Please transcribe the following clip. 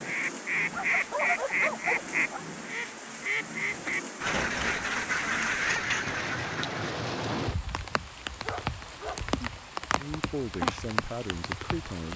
Unfolding some patterns of cratons